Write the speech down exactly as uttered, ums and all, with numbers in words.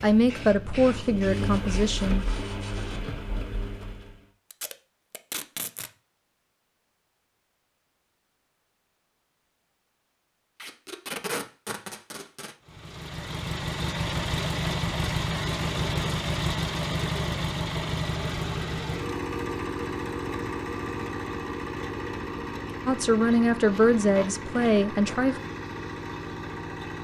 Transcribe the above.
I make but a poor figure at composition. Pots are running after birds' eggs. Play and try